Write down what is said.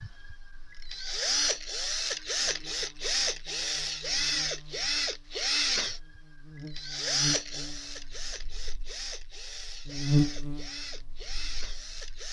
(no speech)